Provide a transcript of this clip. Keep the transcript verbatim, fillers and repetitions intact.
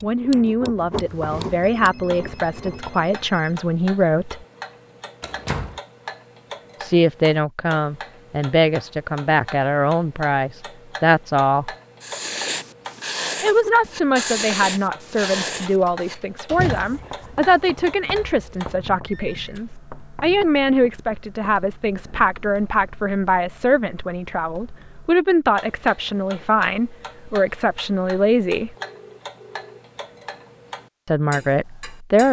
One who knew and loved it well very happily expressed its quiet charms when he wrote, "See if they don't come and beg us to come back at our own price. That's all." It was not so much that they had not servants to do all these things for them, as that they took an interest in such occupations. A young man who expected to have his things packed or unpacked for him by a servant when he traveled would have been thought exceptionally fine, or exceptionally lazy. Said Margaret, "There are